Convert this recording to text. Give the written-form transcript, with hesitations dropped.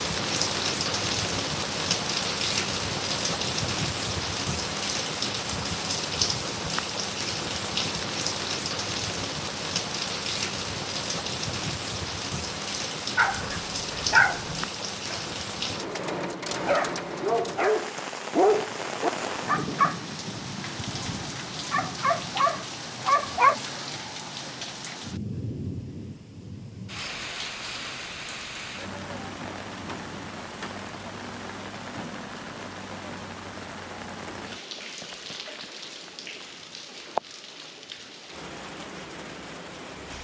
(no speech)